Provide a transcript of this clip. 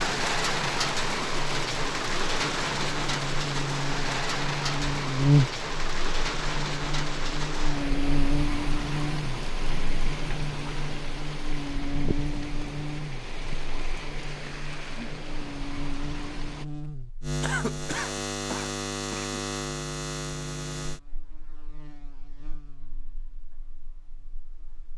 (no speech)